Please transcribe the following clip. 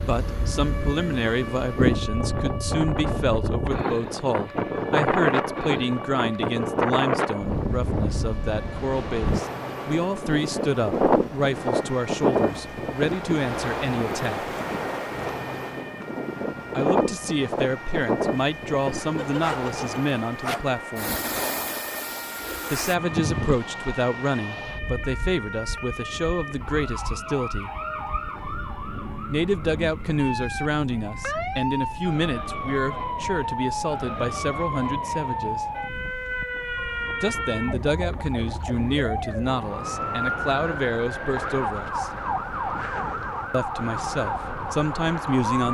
But some preliminary vibrations could soon be felt over the boat's hull. I heard its plating grind against the limestone roughness of that coral base. We all three stood up, rifles to our shoulders, ready to answer any attack. I looked to see if their appearance might draw some of the Nautilus's men onto the platform. The savages approached without running, but they favored us with a show of the greatest hostility. Native dugout canoes are surrounding us, and in a few minutes we are sure to be assaulted by several hundred savages. Just then, the dugout canoes drew nearer to the Nautilus, and a cloud of arrows burst over us. Left to myself, sometimes musing on